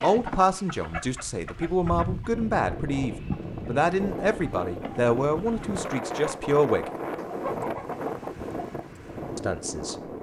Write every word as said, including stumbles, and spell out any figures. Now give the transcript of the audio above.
Old Parson John used to say that people were marbled good and bad pretty even, but that didn't everybody. There were one or two streaks just pure wig. Stances.